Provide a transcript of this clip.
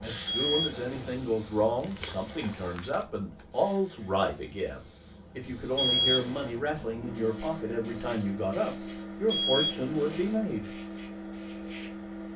As soon as anything goes wrong, something turns up and all's right again. If you could only hear money rattling in your pocket every time you got up, your fortune would be made.